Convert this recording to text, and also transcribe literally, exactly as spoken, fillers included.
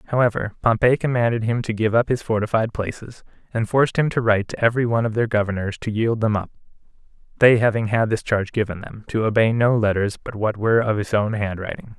However, Pompey commanded him to give up his fortified places, and forced him to write to every one of their governors to yield them up, they having had this charge given them, to obey no letters but what were of his own handwriting.